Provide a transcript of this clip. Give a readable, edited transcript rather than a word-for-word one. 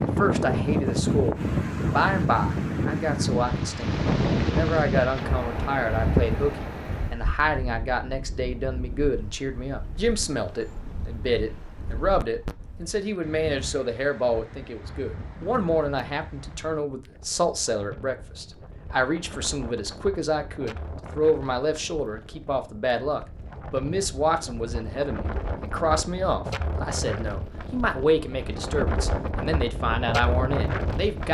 At first I hated the school. By and by, I got so I could stand it. Whenever I got uncommon tired, I played hooky, and the hiding I got next day done me good and cheered me up. Jim smelt it, and bit it, and rubbed it, and said he would manage so the hairball would think it was good. One morning I happened to turn over the salt cellar at breakfast. I reached for some of it as quick as I could to throw over my left shoulder and keep off the bad luck. But Miss Watson was in ahead of me and crossed me off. I said no. He might wake and make a disturbance, and then they'd find out I weren't in. They've got